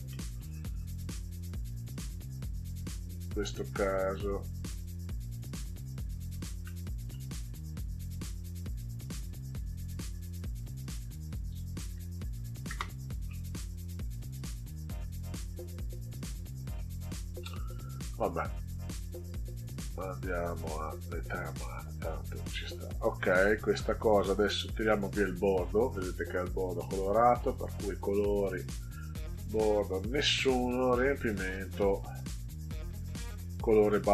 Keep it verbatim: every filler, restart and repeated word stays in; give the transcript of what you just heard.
in questo caso vabbè, andiamo a determinare, tanto ci sta. Ok, questa cosa adesso tiriamo via il bordo, vedete che è il bordo colorato, per cui colori, bordo nessuno, riempimento colore